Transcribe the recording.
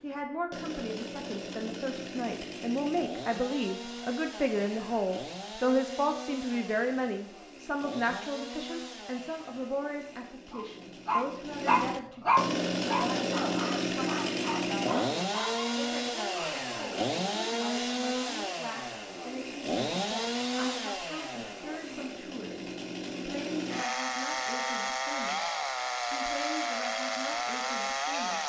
He had more company the second than the first night, and will make, I believe, a good figure in the whole, though his faults seem to be very many, some of natural deficience, and some of laborious affectation. Those who have endeavoured to prove that above have profited by it. They have just told by my first last imitation that I have come and heard from Tours. He claims that I have not altered the famous.